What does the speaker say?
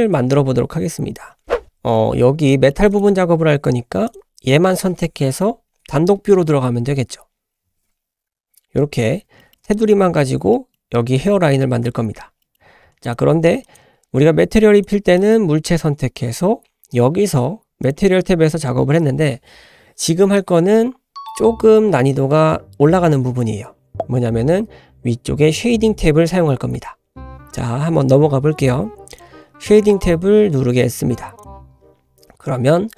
만들어 보도록 하겠습니다. 여기 메탈 부분 작업을 할 거니까 얘만 선택해서 단독 뷰로 들어가면 되겠죠. 이렇게 테두리만 가지고 여기 헤어라인을 만들 겁니다. 자, 그런데 우리가 매테리얼 입힐 때는 물체 선택해서 여기서 매테리얼 탭에서 작업을 했는데 지금 할 거는 조금 난이도가 올라가는 부분이에요. 뭐냐면은 위쪽에 쉐이딩 탭을 사용할 겁니다. 자, 한번 넘어가 볼게요. 쉐이딩 탭을 누르게 했습니다. 그러면